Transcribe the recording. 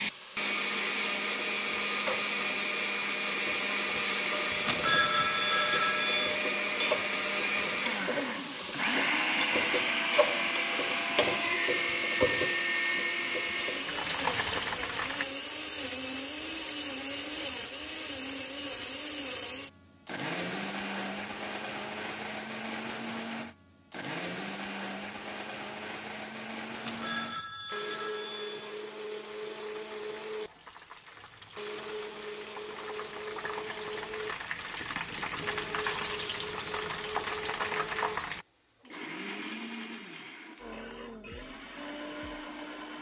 (no speech)